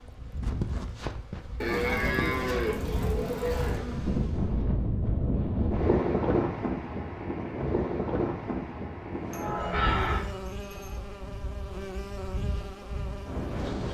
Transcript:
(no speech)